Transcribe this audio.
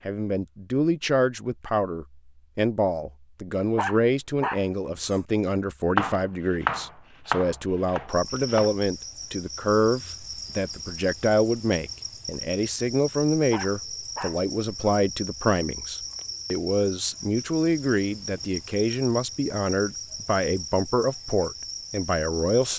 Having been duly charged with powder and ball, the gun was raised to an angle of something under 45 degrees, so as to allow proper development to the curve that the projectile would make, and at a signal from the Major, the light was applied to the primings. It was mutually agreed that the occasion must be honored by a bumper of port, and by a royal